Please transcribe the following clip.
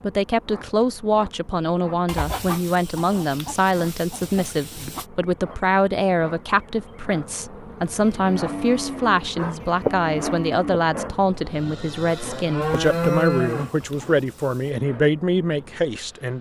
but they kept a close watch upon Onawandah when he went among them, silent and submissive, but with the proud air of a captive prince, and sometimes a fierce flash in his black eyes when the other lads taunted him with his red skin. I was up to my room, which was ready for me, and he bade me make haste and